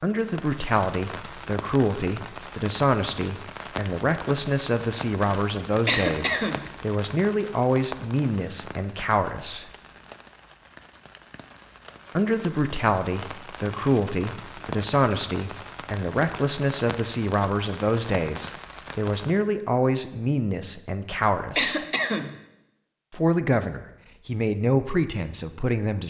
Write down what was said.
Under the brutality, the cruelty, the dishonesty, and the recklessness of the sea robbers of those days, there was nearly always meanness and cowardice. Under the brutality, the cruelty, the dishonesty, and the recklessness of the sea robbers of those days, there was nearly always meanness and cowardice. For the governor, he made no pretense of putting them to